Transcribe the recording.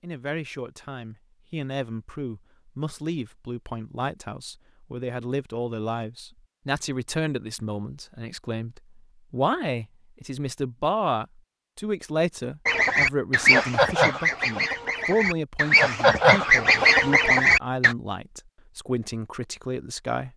In a very short time, he and Ev and Prue must leave Blue Point Lighthouse, where they had lived all their lives. Natty returned at this moment and exclaimed, "Why, it is Mr. Barr." 2 weeks later, Everett received an official document formally appointing him keeper of Blue Point Island Light. Squinting critically at the sky,